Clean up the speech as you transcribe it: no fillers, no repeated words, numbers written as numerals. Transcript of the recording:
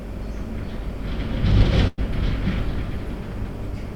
(no speech)